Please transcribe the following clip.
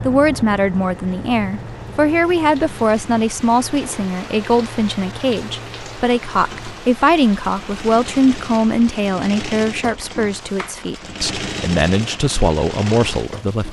The words mattered more than the air, for here we had before us not a small sweet singer, a goldfinch in a cage, but a cock, a fighting cock with well-trimmed comb and tail and a pair of sharp spurs to its feet. And managed to swallow a morsel of the left.